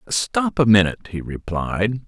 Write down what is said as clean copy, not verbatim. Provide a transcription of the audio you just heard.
"Stop a minute," he replied.